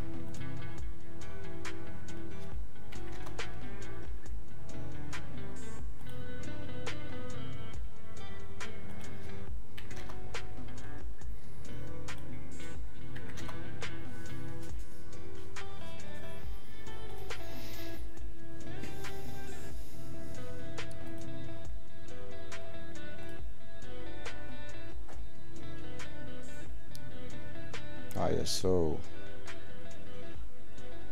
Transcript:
ISO